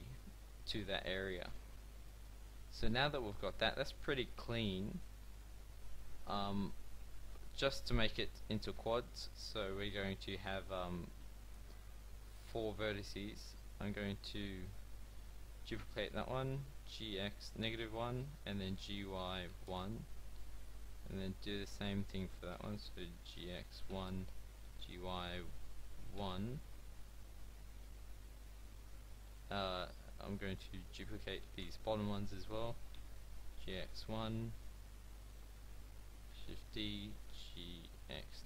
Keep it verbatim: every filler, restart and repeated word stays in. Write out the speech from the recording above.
to that area. So now that we've got that, that's pretty clean. Um, just to make it into quads, so we're going to have um, four vertices. I'm going to duplicate that one, G X negative one, and then G Y one, and then do the same thing for that one, so G X one, G Y one. Uh, I'm going to duplicate these bottom ones as well, G X one, Shift D, G X